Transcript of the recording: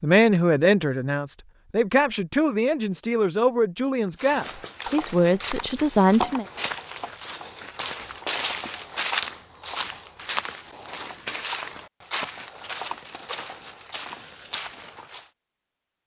The man who had entered announced, "They've captured 2 of the engine stealers over at Julian's Gap." These words, which are designed to make